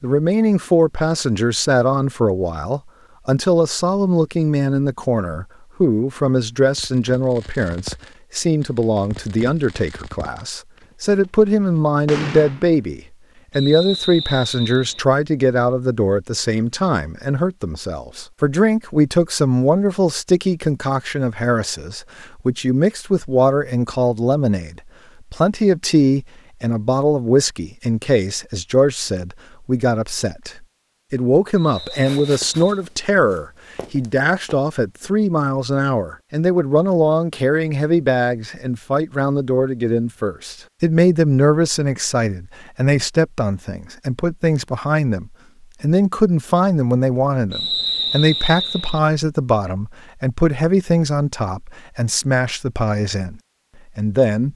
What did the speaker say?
The remaining 4 passengers sat on for a while, until a solemn-looking man in the corner, who, from his dress and general appearance, seemed to belong to the undertaker class, said it put him in mind of a dead baby, and the other 3 passengers tried to get out of the door at the same time and hurt themselves. For drink, we took some wonderful sticky concoction of Harris's, which you mixed with water and called lemonade, plenty of tea, and a bottle of whiskey, in case, as George said, we got upset. It woke him up, and with a snort of terror, he dashed off at 3 miles an hour, and they would run along carrying heavy bags and fight round the door to get in first. It made them nervous and excited, and they stepped on things and put things behind them, and then couldn't find them when they wanted them. And they packed the pies at the bottom and put heavy things on top and smashed the pies in. And then,